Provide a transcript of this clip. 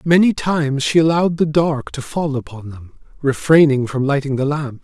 Many times she allowed the dark to fall upon them, refraining from lighting the lamp.